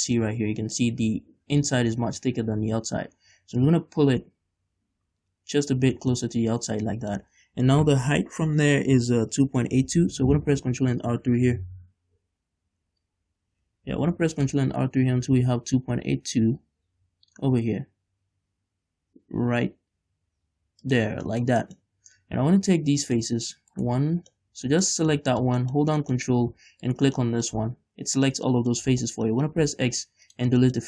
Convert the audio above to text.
see right here, you can see the inside is much thicker than the outside. So I'm going to pull it just a bit closer to the outside like that. And now the height from there is 2.82. So I'm going to press Ctrl and R3 here. Yeah, I want to press Ctrl and R3 here until we have 2.82 over here. Right there, like that. And I want to take these faces. One. So just select that one, hold down Ctrl and click on this one. It selects all of those faces for you. I want to press X and delete the